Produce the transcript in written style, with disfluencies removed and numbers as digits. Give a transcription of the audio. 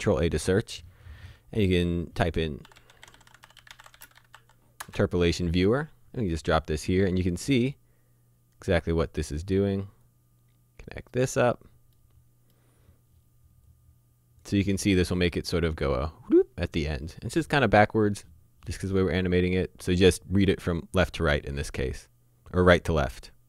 Control A to search, and you can type in interpolation viewer, and you just drop this here, and you can see exactly what this is doing. Connect this up. So you can see this will make it sort of go a whoop at the end. It's just kind of backwards, just because the way we're animating it. So just read it from left to right in this case, or right to left.